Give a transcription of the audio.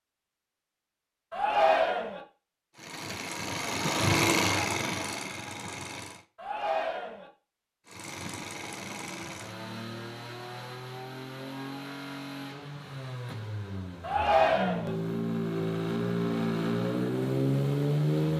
(no speech)